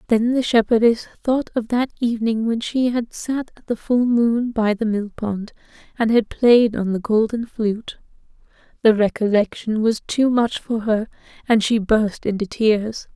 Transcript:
Then the shepherdess thought of that evening when she had sat at the full moon by the mill-pond, and had played on the golden flute. The recollection was too much for her, and she burst into tears.